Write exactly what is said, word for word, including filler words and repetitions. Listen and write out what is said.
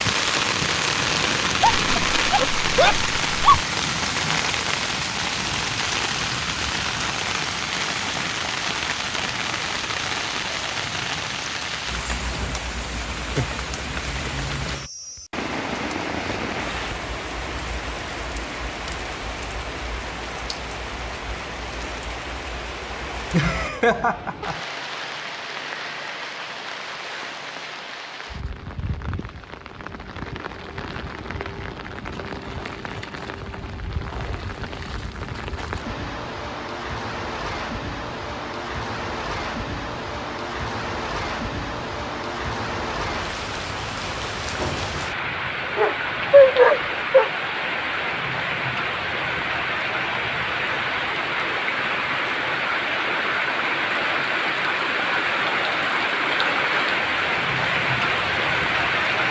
(no speech)